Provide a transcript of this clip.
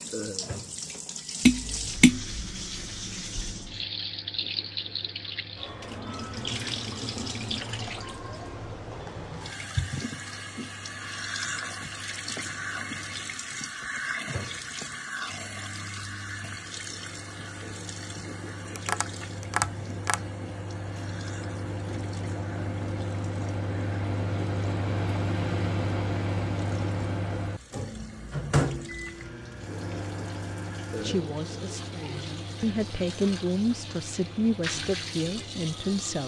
She was a slave. He had taken rooms for Sydney Westcott here and himself.